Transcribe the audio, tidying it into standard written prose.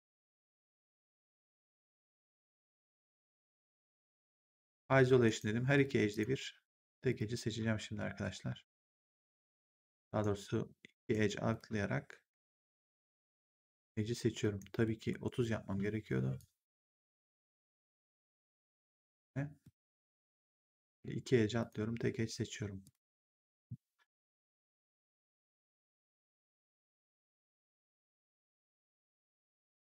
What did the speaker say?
Isolation dedim. Her iki edge'de bir tek edge'i seçeceğim şimdi arkadaşlar. Daha doğrusu iki edge atlayarak edge'i seçiyorum. Tabii ki 30 yapmam gerekiyordu. İki edge atlıyorum. Tek edge seçiyorum.